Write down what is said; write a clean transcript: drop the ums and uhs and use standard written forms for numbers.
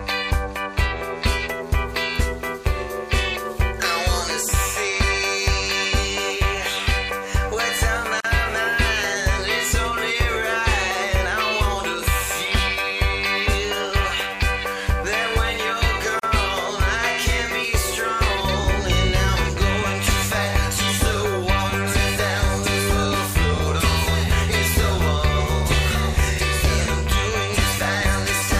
(no speech)